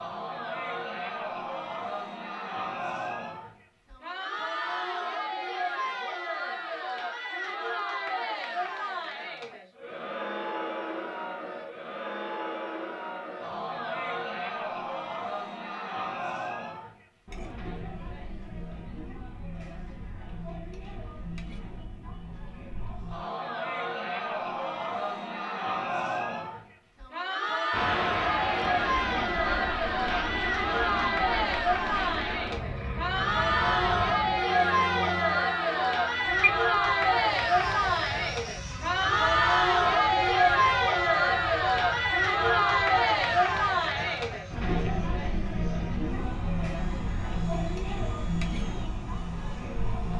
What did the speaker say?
(no speech)